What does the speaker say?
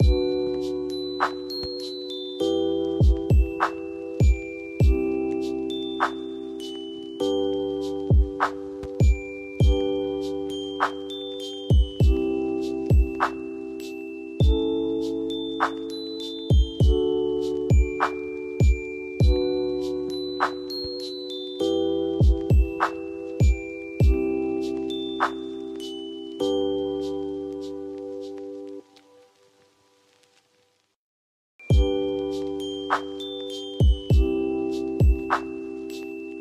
(no speech)